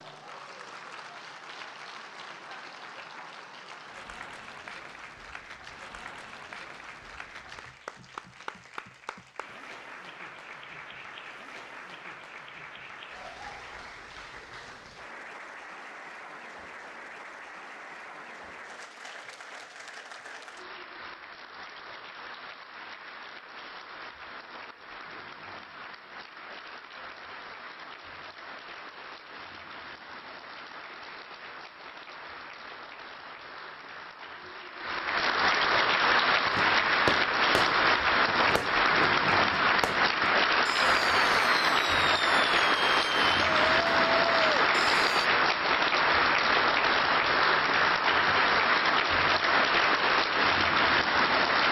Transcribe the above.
(no speech)